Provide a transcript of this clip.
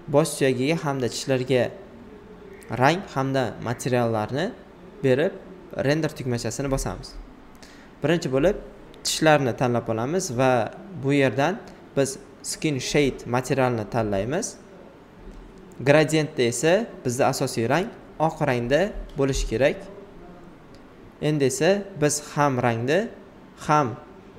bosh suyagiga hamda tishlarga rang hamda materiallarni berib render tugmachasini bosamiz. Birinchi bo'lib tishlarni tanlab olamiz va bu yerdan biz skin shade materialni tanlaymiz. Gradientda esa bizda asosiy rang oq rangda bo'lishi kerak. Endi esa biz ham rangni ham